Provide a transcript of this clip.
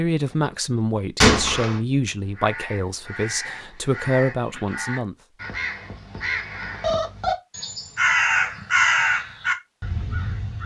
period of maximum weight is shown usually by Kale's figures to occur about once a month.